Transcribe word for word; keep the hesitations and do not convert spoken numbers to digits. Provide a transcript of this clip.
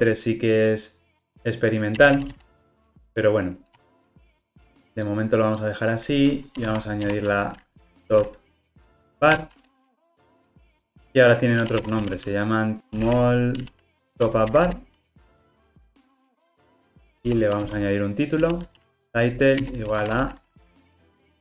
tres sí que es experimental, pero bueno, de momento lo vamos a dejar así y vamos a añadir la top bar. Y ahora tienen otros nombres, se llaman small top up bar. Y le vamos a añadir un título, title igual a